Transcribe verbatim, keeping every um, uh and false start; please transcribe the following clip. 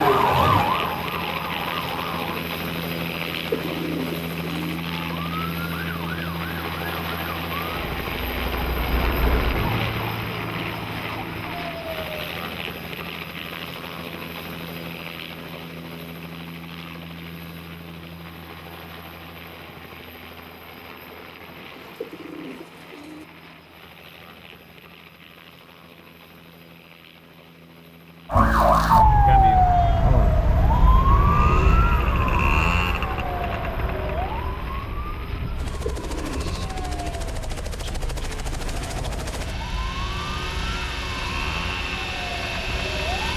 (no speech)